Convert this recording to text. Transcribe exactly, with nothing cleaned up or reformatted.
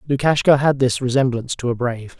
Lukashka had this resemblance to a brave.